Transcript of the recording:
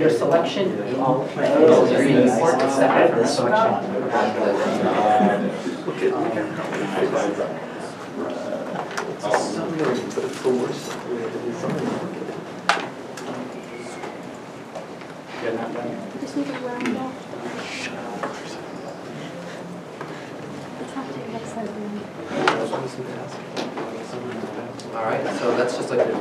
Your selection is very important step after the selection. Just need to round off. All right, so that's just like